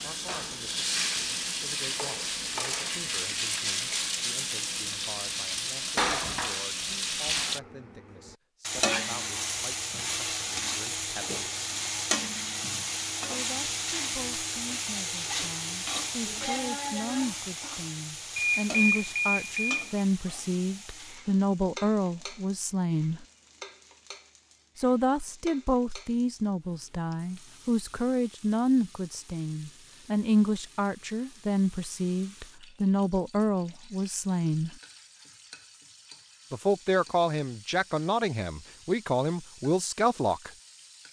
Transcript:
Not far from the great wall, where the chamber had been hewn, the entrance being barred by a massive open door 2 palm breadth in thickness, studded about with white unquestionably great pebbles. For thus to both these noble sounds, they served none good thing. An English archer then perceived the noble Earl was slain. So thus did both these nobles die, whose courage none could stain. An English archer then perceived the noble Earl was slain. The folk there call him Jack o' Nottingham. We call him Will Skelflock.